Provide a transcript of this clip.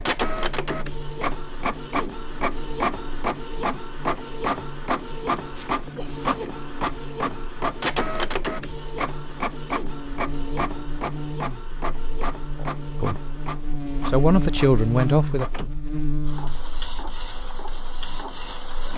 So one of the children went off with a